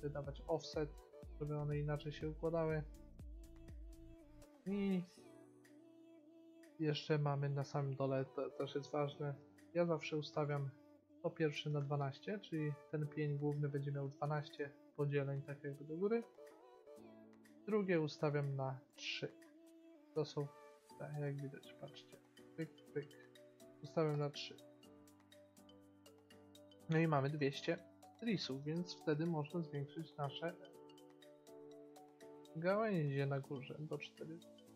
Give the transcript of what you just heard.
wydawać offset, żeby one inaczej się układały. I jeszcze mamy na samym dole, to też jest ważne, ja zawsze ustawiam to pierwszy na 12, czyli ten pień główny będzie miał 12 podzieleń tak jakby do góry. Drugie ustawiam na 3. To są, tak jak widać, patrzcie, pyk, pyk. Ustawiam na 3. No i mamy 200 trisów, więc wtedy można zwiększyć nasze gałęzie na górze do 4.